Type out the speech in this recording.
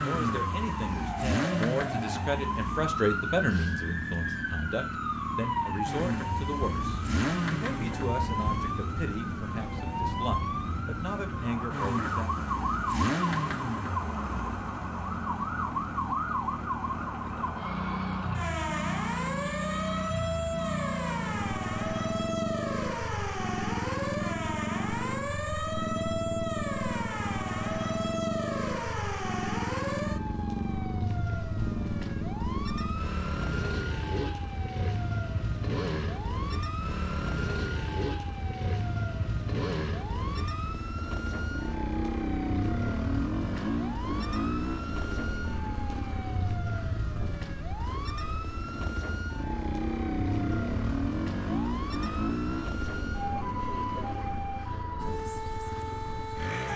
Nor is there anything which tends more to discredit and frustrate the better means of influencing conduct than a resort to the worse. It may be to us an object of pity, perhaps of dislike, but not of anger or resentment.